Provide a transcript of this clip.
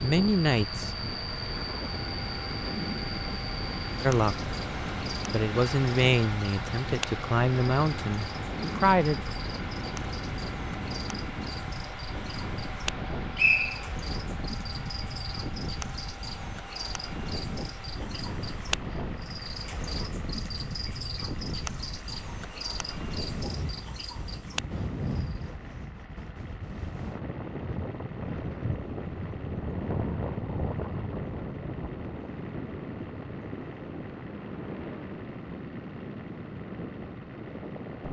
Many nights were locked, but it was in vain they attempted to climb the mountain. He cried it.